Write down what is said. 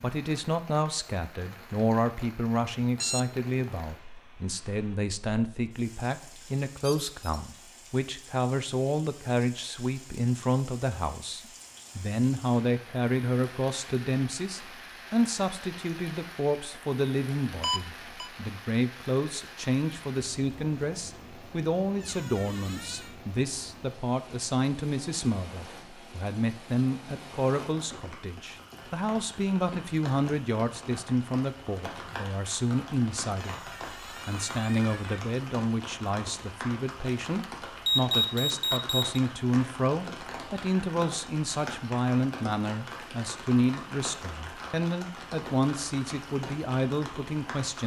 But it is not now scattered, nor are people rushing excitedly about. Instead, they stand thickly packed in a close clump, which covers all the carriage sweep in front of the house. Then how they carried her across to Dempsey's and substituted the corpse for the living body. The grave clothes changed for the silken dress with all its adornments. This the part assigned to Mrs. Murdoch, who had met them at Coracle's cottage. The house being but a few hundred yards distant from the court, they are soon inside it, and standing over the bed on which lies the fevered patient, not at rest but tossing to and fro, at intervals in such violent manner as to need restraint. The attendant at once sees it would be idle putting questions